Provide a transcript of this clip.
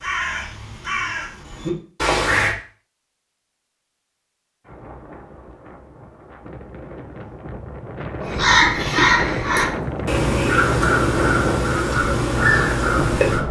(no speech)